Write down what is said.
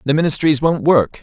The ministries won't work.